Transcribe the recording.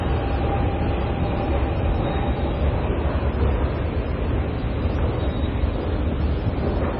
(no speech)